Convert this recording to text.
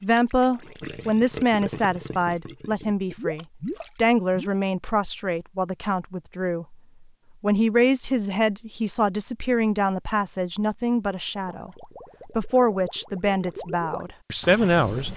Vampa, when this man is satisfied, let him be free. Danglars remained prostrate while the Count withdrew. When he raised his head, he saw disappearing down the passage nothing but a shadow, before which the bandits bowed. For 7 hours,